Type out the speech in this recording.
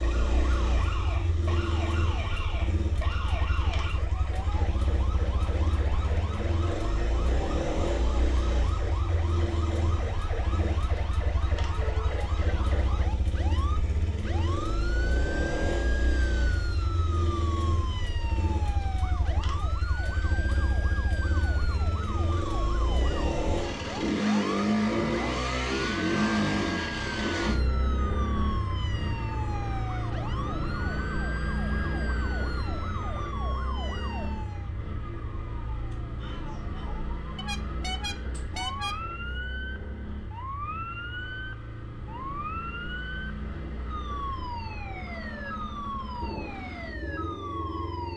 (no speech)